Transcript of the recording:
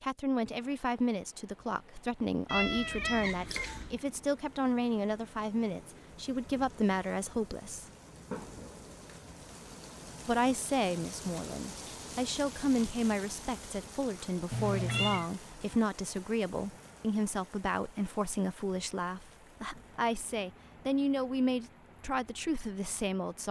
Catherine went every 5 minutes to the clock, threatening on each return that, if it still kept on raining another 5 minutes, she would give up the matter as hopeless. "What I say, Miss Moreland, I shall come and pay my respects at Fullerton before it is long, if not disagreeable," himself about and forcing a foolish laugh. "I say, then you know we may try the truth of this same old song.